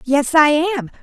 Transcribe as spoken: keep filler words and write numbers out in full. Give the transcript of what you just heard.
Yes, I am.